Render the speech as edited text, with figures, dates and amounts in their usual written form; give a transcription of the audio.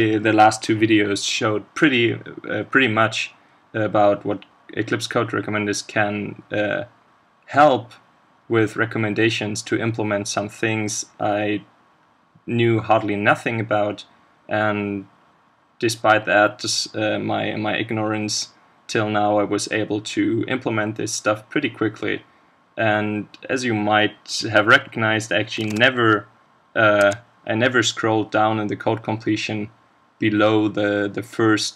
The last two videos showed pretty much about what Eclipse Code Recommenders can help with recommendations to implement some things I knew hardly nothing about, and despite that, my ignorance till now, I was able to implement this stuff pretty quickly. And as you might have recognized, I actually never scrolled down in the code completion below the first